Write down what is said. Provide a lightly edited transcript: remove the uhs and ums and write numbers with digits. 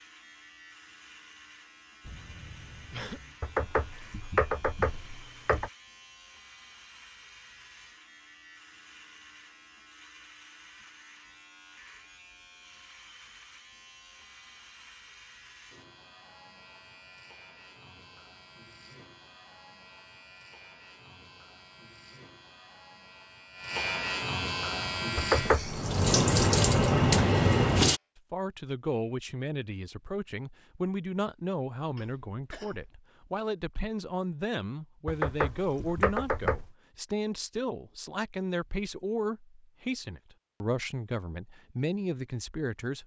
Far to the goal which humanity is approaching when we do not know how men are going toward it, while it depends on them whether they go or do not go, stand still, slacken their pace, or hasten it. The Russian government, many of the conspirators